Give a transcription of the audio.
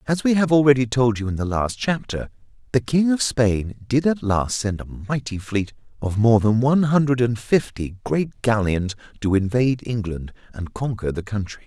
As we have already told you in the last chapter, the King of Spain did at last send a mighty fleet of more than 150 great galleons to invade England and conquer the country.